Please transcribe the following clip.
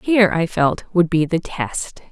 Here, I felt, would be the test.